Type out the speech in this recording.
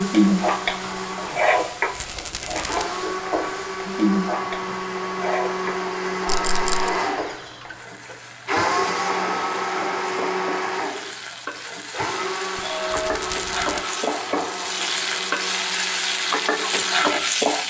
(no speech)